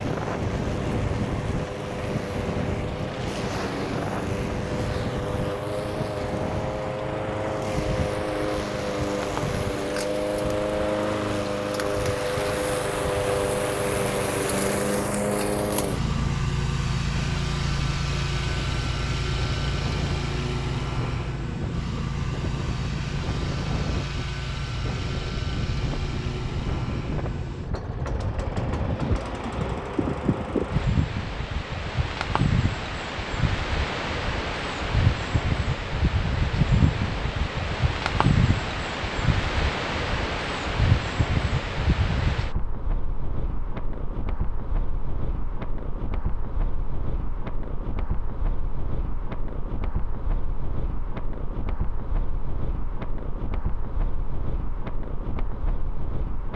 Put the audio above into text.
(no speech)